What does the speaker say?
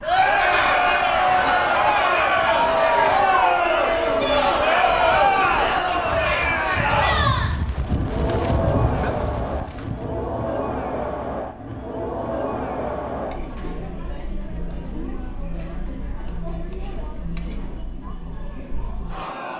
(no speech)